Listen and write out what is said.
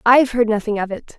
I've heard nothing of it.